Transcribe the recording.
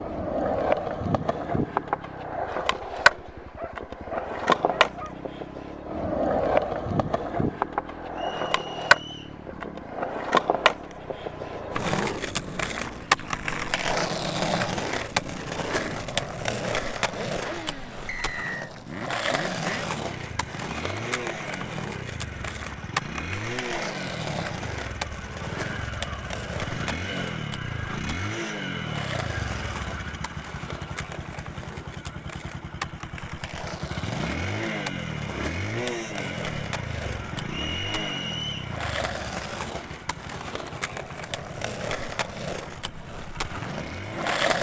(no speech)